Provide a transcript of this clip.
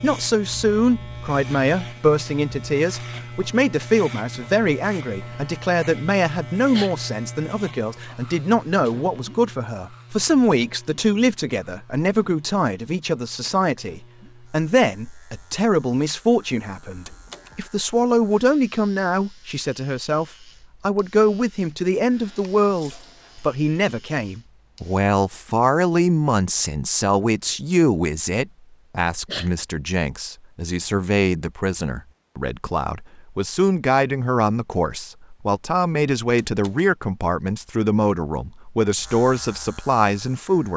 "Not so soon," cried Maya, bursting into tears, which made the field mouse very angry and declared that Maya had no more sense than other girls and did not know what was good for her. For some weeks the two lived together and never grew tired of each other's society. And then a terrible misfortune happened. "If the swallow would only come now," she said to herself, "I would go with him to the end of the world." But he never came. "Well, Farley Munson, so it's you, is it?" asked Mr. Jenks as he surveyed the prisoner. Red Cloud was soon guiding her on the course, while Tom made his way to the rear compartments through the motorroom, where the stores of supplies and food were